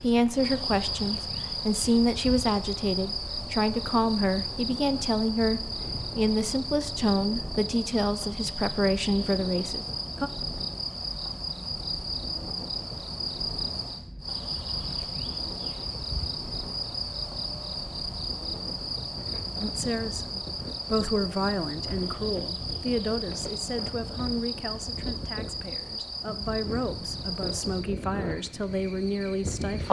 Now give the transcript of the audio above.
He answered her questions, and seeing that she was agitated, trying to calm her, he began telling her, in the simplest tone, the details of his preparation for the races. Sarah's. Both were violent and cruel. Theodotus is said to have hung recalcitrant taxpayers up by ropes above smoky fires till they were nearly stifled.